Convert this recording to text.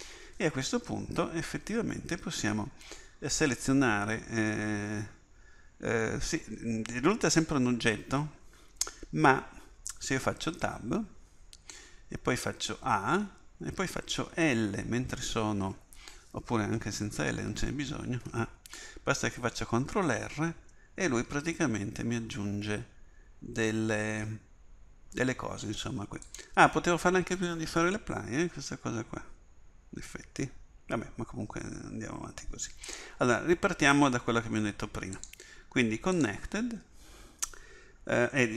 E a questo punto effettivamente possiamo selezionare, il root è sempre un oggetto, ma se io faccio tab e poi faccio A e poi faccio L mentre sono, oppure anche senza L non ce n'è bisogno, basta che faccia CTRL R e lui praticamente mi aggiunge delle cose, insomma. Qui potevo farlo anche prima di fare l'apply, questa cosa qua, in effetti. Vabbè, ma comunque andiamo avanti così. Allora, ripartiamo da quello che abbiamo detto prima. Quindi connected,